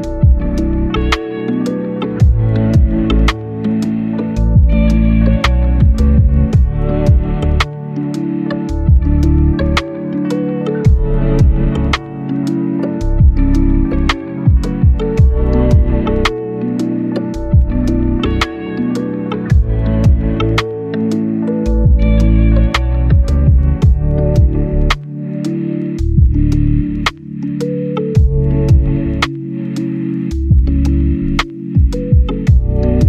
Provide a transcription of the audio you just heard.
(no speech)